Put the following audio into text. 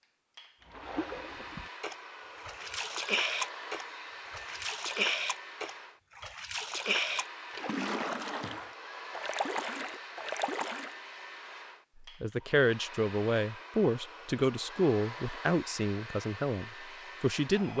As the carriage drove away, forced to go to school without seeing Cousin Helen, for she didn't